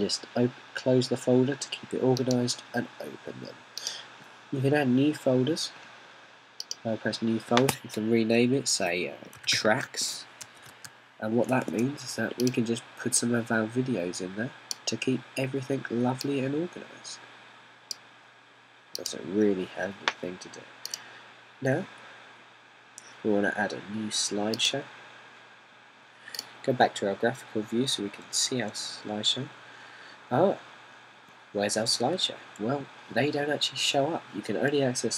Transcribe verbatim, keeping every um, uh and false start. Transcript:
Just open, close the folder to keep it organised and open them. You can add new folders. Uh, press new folder. You can rename it, say uh, tracks. And what that means is that we can just put some of our videos in there to keep everything lovely and organised. That's a really handy thing to do. Now, we want to add a new slideshow. Go back to our graphical view so we can see our slideshow. Oh, where's our slideshow? Well, they don't actually show up. You can only access